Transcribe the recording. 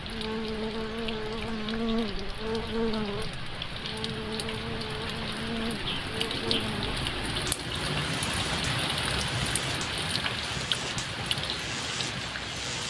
(no speech)